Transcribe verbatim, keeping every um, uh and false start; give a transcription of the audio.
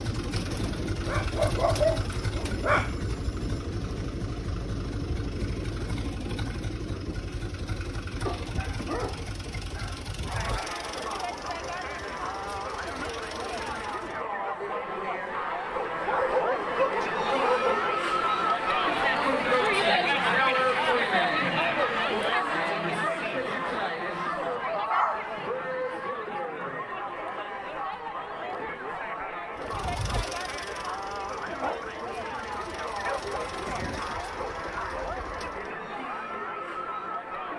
(no speech)